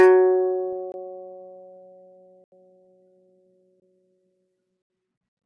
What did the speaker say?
(no speech)